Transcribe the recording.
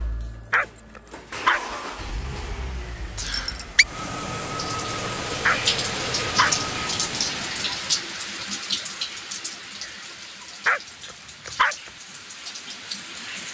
(no speech)